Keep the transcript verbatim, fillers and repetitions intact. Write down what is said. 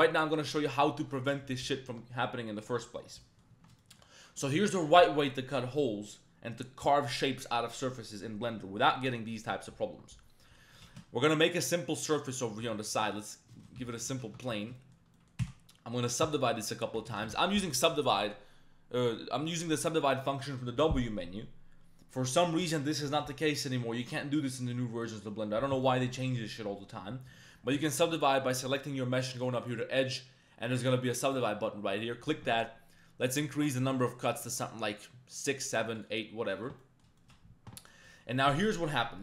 Right now I'm going to show you how to prevent this shit from happening in the first place. So here's the right way to cut holes and to carve shapes out of surfaces in Blender without getting these types of problems. We're going to make a simple surface over here on the side. Let's give it a simple plane. I'm going to subdivide this a couple of times. I'm using subdivide. Uh, I'm using the subdivide function from the W menu. For some reason, this is not the case anymore. You can't do this in the new versions of Blender. I don't know why they change this shit all the time. But you can subdivide by selecting your mesh and going up here to edge. And there's going to be a subdivide button right here. Click that. Let's increase the number of cuts to something like six, seven, eight, whatever. And now here's what happens.